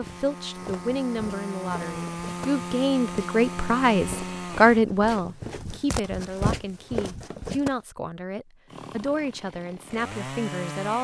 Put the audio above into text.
filched the winning number in the lottery. You have gained the great prize. Guard it well. Keep it under lock and key. Do not squander it. Adore each other and snap your fingers at all